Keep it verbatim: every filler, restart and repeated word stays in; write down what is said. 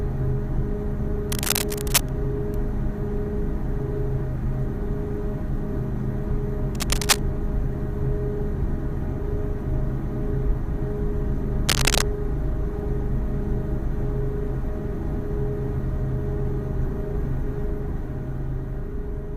(no speech)